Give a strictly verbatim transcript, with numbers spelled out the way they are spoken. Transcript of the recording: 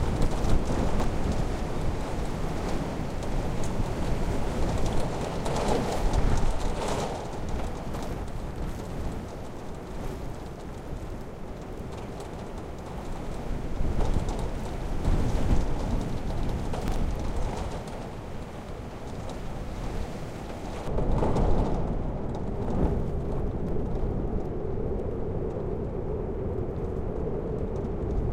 (no speech)